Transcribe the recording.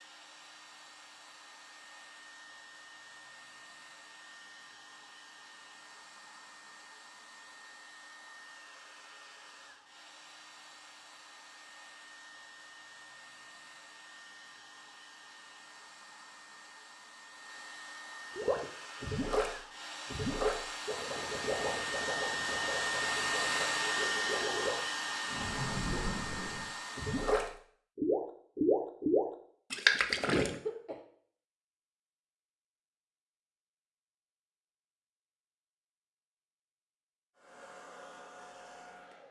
(no speech)